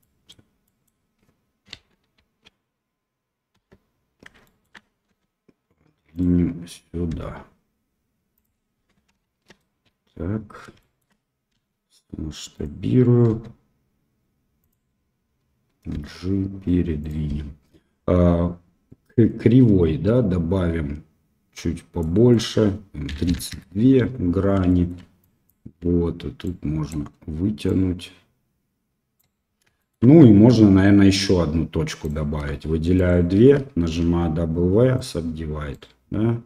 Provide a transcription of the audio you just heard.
Сюда. Так. Масштабирую. G передвинем. Кривой, да, добавим чуть побольше. 32 грани. Вот. И тут можно вытянуть. Ну и можно, наверное, еще одну точку добавить. Выделяю 2, нажимаю W, Subdivide. Да?